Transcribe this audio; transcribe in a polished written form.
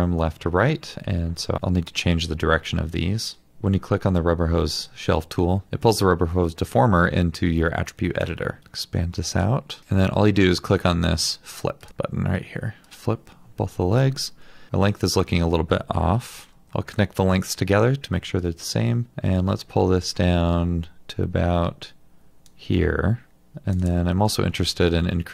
from left to right, and so I'll need to change the direction of these. When you click on the rubber hose shelf tool, it pulls the rubber hose deformer into your attribute editor. Expand this out, and then all you do is click on this flip button right here. Flip both the legs. The length is looking a little bit off. I'll connect the lengths together to make sure they're the same, and let's pull this down to about here. And then I'm also interested in increasing